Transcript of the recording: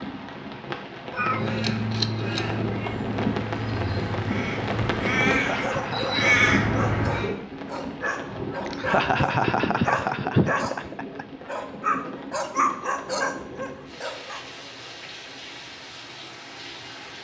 (no speech)